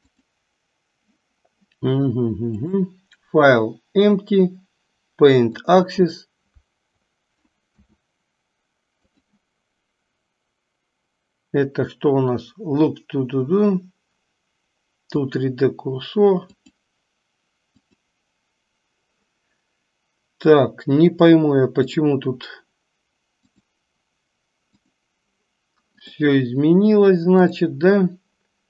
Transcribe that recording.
Файл empty, paint axis. Это что у нас? Look to do. Тут 3D курсор. Так, не пойму я, почему тут все изменилось, значит, да?